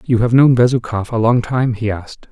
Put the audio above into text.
"You have known Bezukov a long time?" he asked.